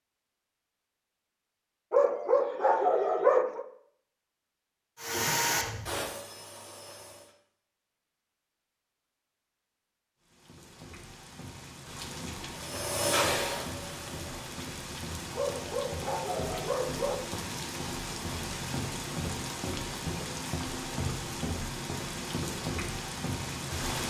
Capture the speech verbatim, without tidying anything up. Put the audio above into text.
(no speech)